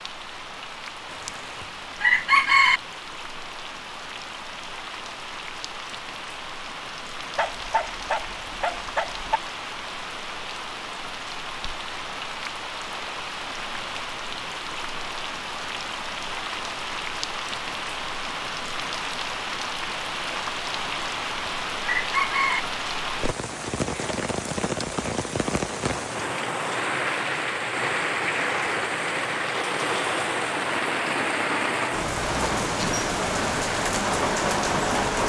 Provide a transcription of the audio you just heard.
(no speech)